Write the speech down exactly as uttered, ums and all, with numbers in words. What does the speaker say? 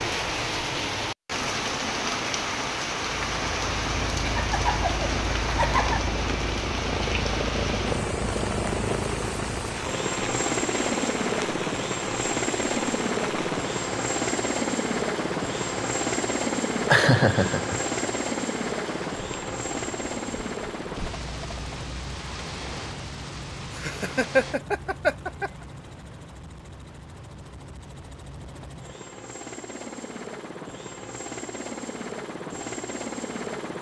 (no speech)